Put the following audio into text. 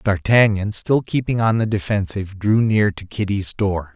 D'Artagnan, still keeping on the defensive, drew near to Kitty's door.